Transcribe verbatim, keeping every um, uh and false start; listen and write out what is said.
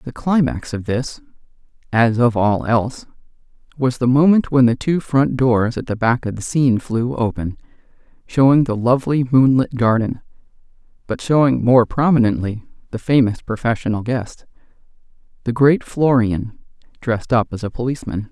The climax of this, as of all else, was the moment when the two front doors at the back of the scene flew open, showing the lovely moonlit garden, but showing more prominently the famous professional guest, the great Florian, dressed up as a policeman.